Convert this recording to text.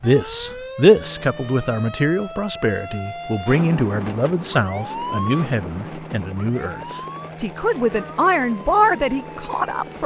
This, coupled with our material prosperity, will bring into our beloved South a new heaven and a new earth. He could with an iron bar that he caught up from